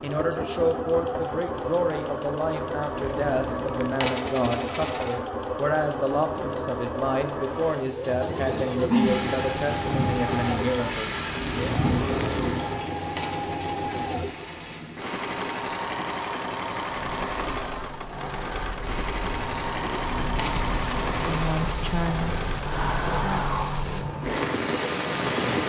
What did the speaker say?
In order to show forth the great glory of the life after death of the man of God, Cuthbert, whereas the loftiness of his life before his death had been revealed by the testimony of many miracles. Child.